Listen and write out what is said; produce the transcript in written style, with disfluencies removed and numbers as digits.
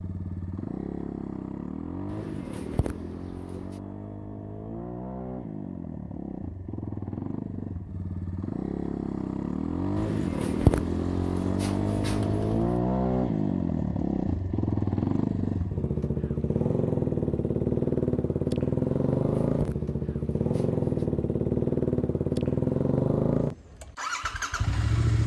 (no speech)